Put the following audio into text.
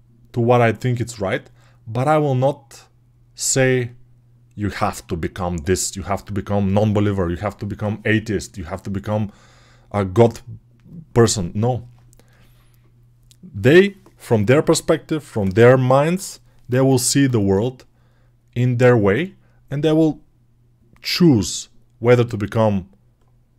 to what I think it's right, but I will not say you have to become this, you have to become non-believer, you have to become atheist, you have to become a God person. No. They, from their perspective, from their minds, they will see the world in their way, and they will choose whether to become